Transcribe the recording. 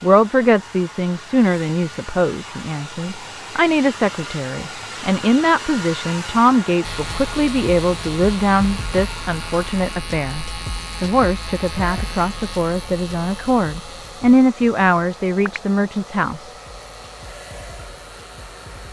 "World forgets these things sooner than you suppose," he answered. "I need a secretary, and in that position Tom Gates will quickly be able to live down this unfortunate affair." The horse took a path across the forest of his own accord, and in a few hours they reached the merchant's house.